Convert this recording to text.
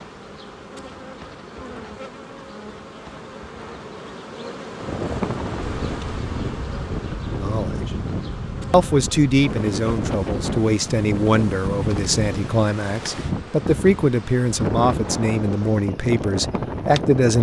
Ralph was too deep in his own troubles to waste any wonder over this anticlimax, but the frequent appearance of Moffat's name in the morning papers acted as an